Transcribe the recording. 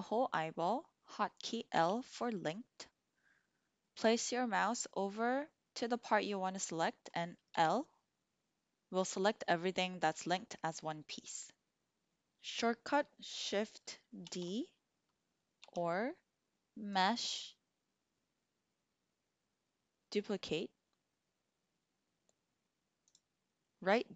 whole eyeball, hotkey L for linked. Place your mouse over to the part you want to select, and L will select everything that's linked as one piece. Shortcut Shift D or Mesh Duplicate. Right